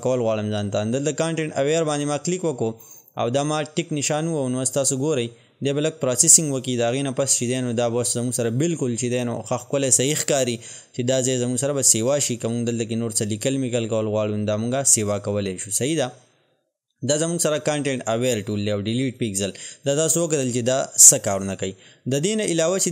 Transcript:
کول غواړم ځان ته دلته کانټینټ اویر باندې ما کلیک وکړو او دا ما ټیک نشان وو نو تاسو ګورئ دی به لږ پروسیسینګ وکړي د هغې نه پس چې دی نو دا بس زموږ سره بالکل چې دی نو ښه ښکلی صحیح ښکاري چې دا ځای زموږ سره به سیوا شي که موږ دلته کې نور څه لیکل میکل کول غواړو دا موږ سیوا کولی شو صحیح ده دا زموږ سره کانټینټ اویر ټول دی او ډیلیټ پیکسل دا تاسو وکتل چې دا څه کارونه کوي د دې نه علاوه چې